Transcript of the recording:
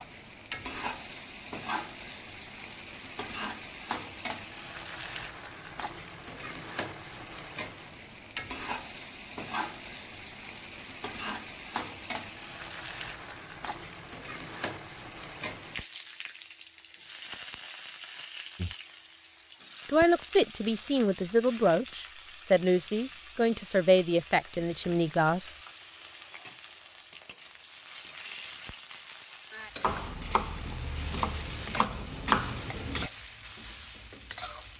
"Do I look fit to be seen with this little brooch?" said Lucy, going to survey the effect in the chimney glass.